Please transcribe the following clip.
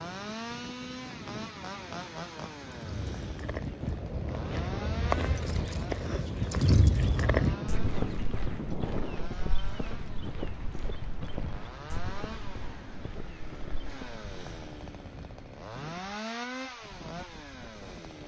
(no speech)